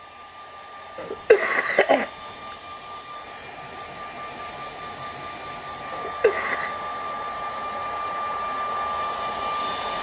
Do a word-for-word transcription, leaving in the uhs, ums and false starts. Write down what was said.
(no speech)